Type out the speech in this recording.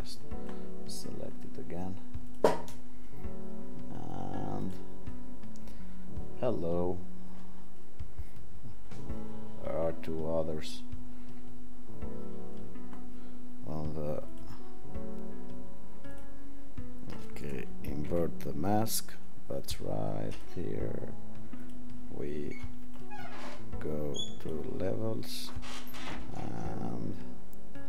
select it again, and hello, there are two others on the invert the mask. That's right. Here we go to levels and